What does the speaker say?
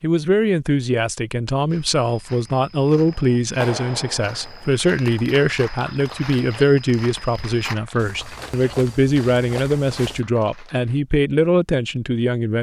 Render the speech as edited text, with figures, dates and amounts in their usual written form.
He was very enthusiastic, and Tom himself was not a little pleased at his own success, for certainly the airship had looked to be a very dubious proposition at first. Rick was busy writing another message to drop, and he paid little attention to the young inventor.